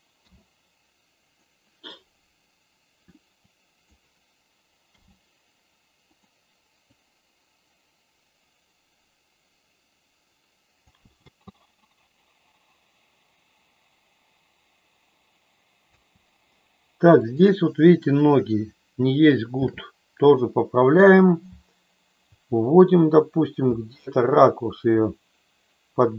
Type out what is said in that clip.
Так, здесь вот видите, ноги не есть гуд. Тоже поправляем. Вводим, допустим, где-то ракурс ее под